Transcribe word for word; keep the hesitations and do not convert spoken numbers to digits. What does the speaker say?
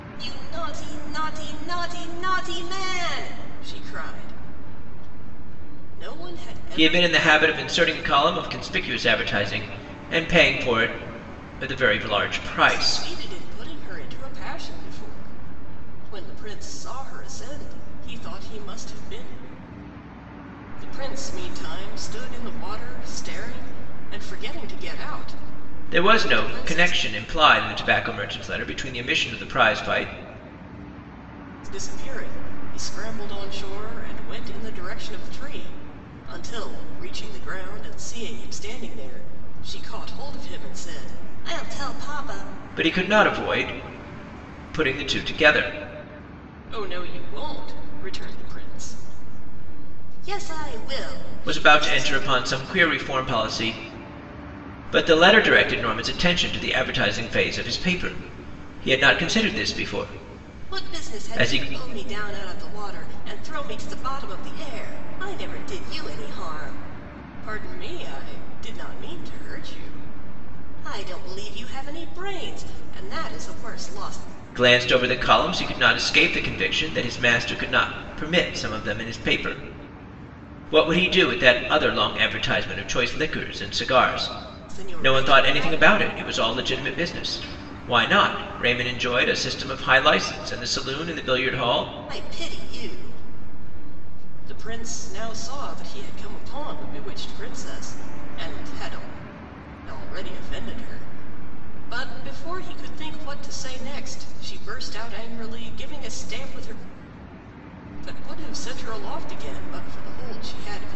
You naughty, naughty, naughty, naughty man! She cried. No one had ever... He had been in the habit of inserting a column of conspicuous advertising and paying for it at a very large price. Succeeded in putting her into a passion before. When the prince saw her ascend, he thought he must have been. The prince, meantime, stood in the water, staring, and forgetting to get out. There was no connection implied in the tobacco merchant's letter between the omission of the prize fight. Disappearing, he scrambled on shore and went in the direction of the tree, until, reaching the ground and seeing him standing there, she caught hold of him and said, "I'll tell Papa." But he could not avoid putting the two together. "Oh, no, you won't," returned the prince. "Yes, I will." Was about to enter upon some queer reform policy, but the letter directed Norman's attention to the advertising phase of his paper. He had not considered this before. What business had As you he... pull me down out of the water and throw me to the bottom of the air? I never did you any harm. Pardon me, I did not mean to hurt you. I don't believe you have any brains, and that is a worse loss. Glanced over the columns, he could not escape the conviction that his master could not permit some of them in his paper. What would he do with that other long advertisement of choice liquors and cigars? No one thought anything about it. It was all legitimate business. Why not? Raymond enjoyed a system of high license, and the saloon and the billiard hall. I pity you. The prince now saw that he had come upon the bewitched princess, and had already offended her. But before he could think what to say next, she burst out angrily, giving a stamp with her that would have sent her aloft again, but for the hold she had